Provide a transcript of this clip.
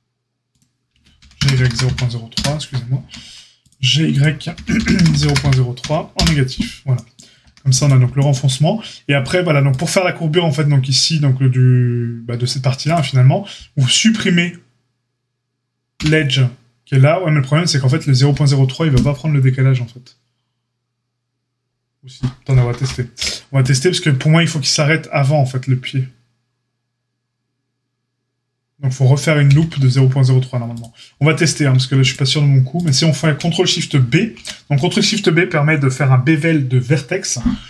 GY0.03, excusez-moi. GY0.03 en négatif, voilà. Comme ça, on a donc le renfoncement. Et après, voilà, donc pour faire la courbure, en fait, donc ici, donc de cette partie-là, finalement, vous supprimez l'edge qui est là. Ouais, mais le problème, c'est qu'en fait, le 0.03, il va pas prendre le décalage, en fait. Ou si, attendez, on va tester. On va tester, parce que pour moi, il faut qu'il s'arrête avant, en fait, le pied. Donc, il faut refaire une loupe de 0.03, normalement. On va tester, hein, parce que là, je suis pas sûr de mon coup. Mais si on fait un CTRL-SHIFT-B, donc CTRL-SHIFT-B permet de faire un bevel de vertex.